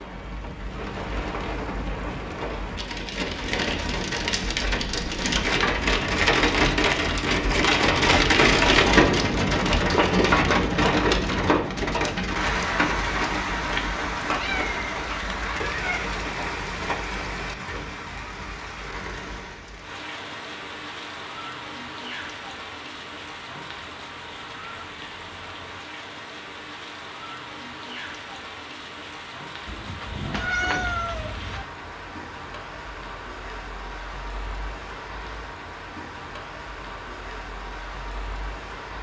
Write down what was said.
(no speech)